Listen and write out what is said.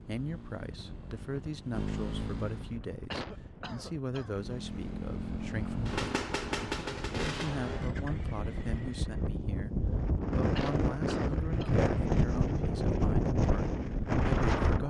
and your price, defer these nuptials for but a few days, and see whether those I speak of shrink from you. If you have but one thought of him who sent me here, but one last lingering care for your own peace of mind and heart, I beg for God